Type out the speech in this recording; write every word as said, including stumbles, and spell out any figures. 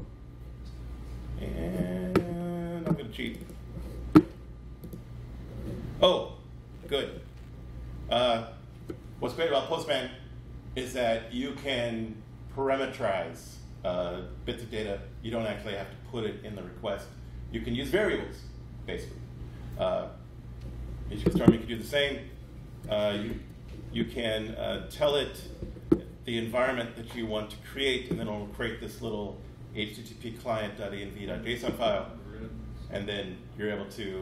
And I'm going to cheat. Oh, good. Uh, what's great about Postman is that you can parameterize uh, bits of data. You don't actually have to put it in the request. You can use variables, basically. Uh, Storm, you can do the same. Uh, you, you can uh, tell it the environment that you want to create, and then it'll create this little H T T P client.env.json file, and then you're able to